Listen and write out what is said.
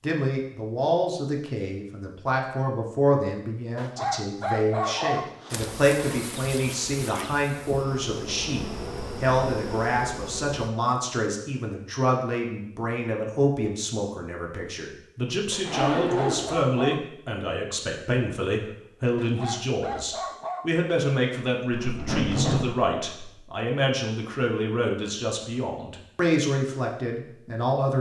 Dimly, the walls of the cave and the platform before them began to take vague shape, and the Clay could be plainly see the hindquarters of a sheep, held in the grasp of such a monster as even the drug-laden brain of an opium smoker never pictured. The gypsy child was firmly, and I expect painfully, held in his jaws. We had better make for that ridge of trees to the right. I imagine the Crowley Road is just beyond. Fraser reflected, and all other